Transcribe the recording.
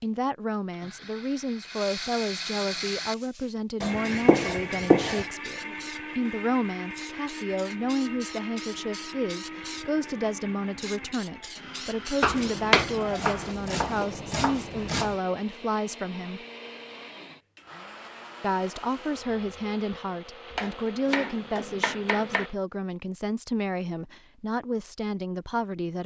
In that romance, the reasons for Othello's jealousy are represented more naturally than in Shakespeare. In the romance, Cassio, knowing whose the handkerchief is, goes to Desdemona to return it, but approaching the back door of Desdemona's house, sees Othello and flies from him. Geist offers her his hand and heart, and Cordelia confesses she loves the pilgrim and consents to marry him, notwithstanding the poverty that